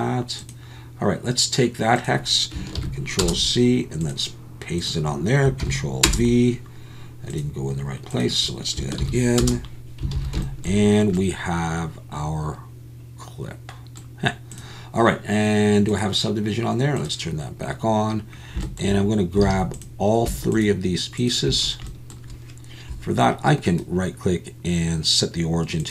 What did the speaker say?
that. All right, let's take that hex, Control C, and let's paste it on there, Control V. I didn't go in the right place, so let's do that again. And we have our clip. All right, and do I have a subdivision on there? Let's turn that back on. And I'm going to grab all 3 of these pieces. For that, I can right-click and set the origin to